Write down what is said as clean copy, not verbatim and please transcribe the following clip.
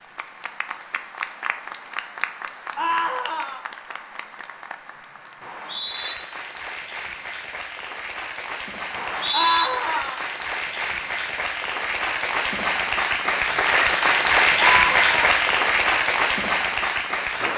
(no speech)